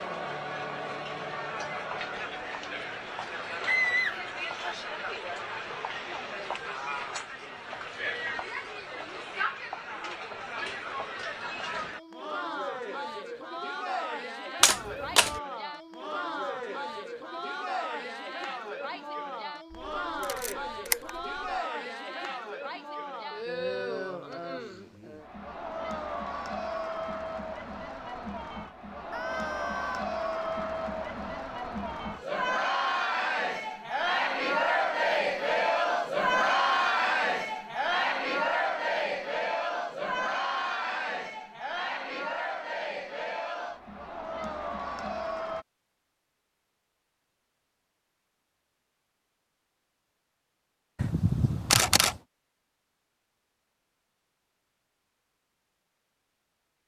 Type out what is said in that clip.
(no speech)